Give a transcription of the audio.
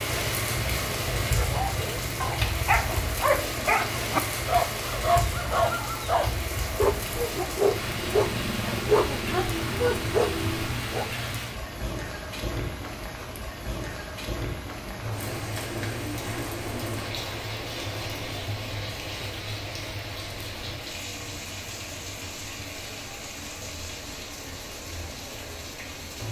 (no speech)